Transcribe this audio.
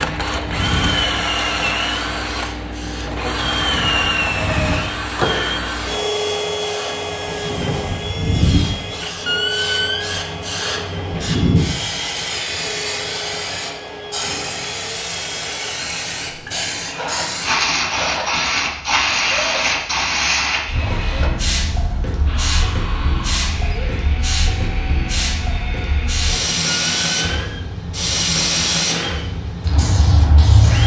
(no speech)